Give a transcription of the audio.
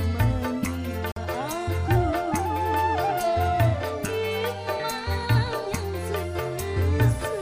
(no speech)